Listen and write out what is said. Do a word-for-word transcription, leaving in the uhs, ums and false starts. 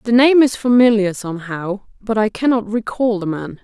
The name is familiar somehow, but I cannot recall the man.